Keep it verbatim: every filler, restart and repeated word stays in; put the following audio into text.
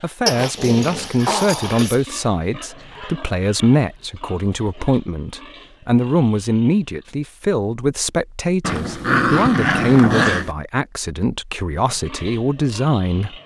Affairs being thus concerted on both sides, the players met according to appointment, and the room was immediately filled with spectators, who either came thither by accident, curiosity, or design.